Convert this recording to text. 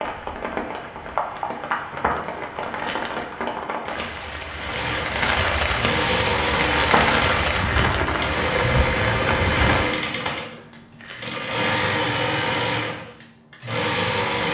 (no speech)